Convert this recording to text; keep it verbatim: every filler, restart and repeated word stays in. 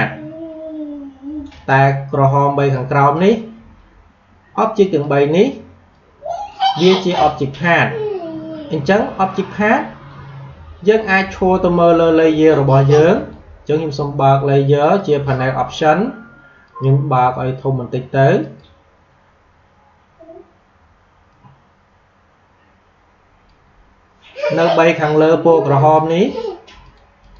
ta cỏ hòm bay thằng cào ní object từng bay ní vì chỉ object hạt anh chẳng object hạt dân ai cho tôi mơ lơ layer rồi bỏ dớn cho nhưng xong bạc layer chia phần này option nhưng bạc ấy thông mình tích tới nơi bay thằng lơ po cỏ hòm ní